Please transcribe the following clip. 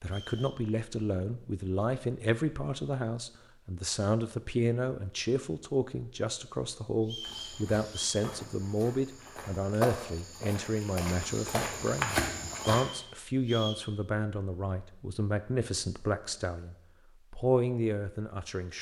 that I could not be left alone with life in every part of the house and the sound of the piano and cheerful talking just across the hall without the sense of the morbid and unearthly entering my matter-of-fact brain. Advanced a few yards from the band on the right was a magnificent black stallion, pawing the earth and uttering